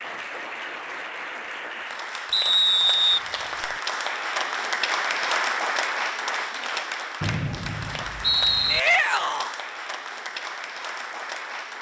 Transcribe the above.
Neil!